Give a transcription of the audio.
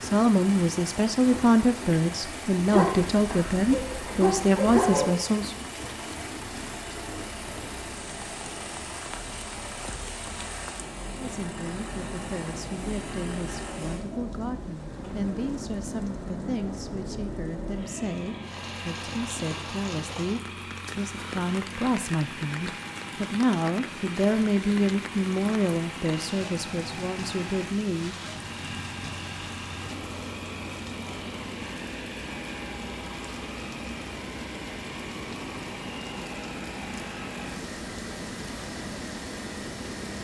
Solomon was especially fond of birds and loved to talk with them because their voices were so sweet. With the birds who lived in his wonderful garden, and these are some of the things which he heard them say. But he said carelessly, "'Tis a crown of brass, my friend. But now, if there may be a memorial of their service which once you did me,